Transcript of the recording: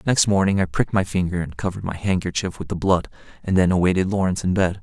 Next morning I pricked my finger and covered my handkerchief with the blood, and then awaited Lawrence in bed.